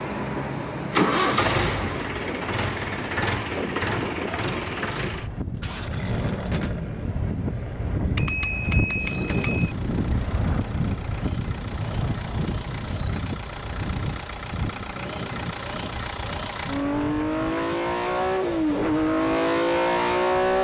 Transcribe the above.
(no speech)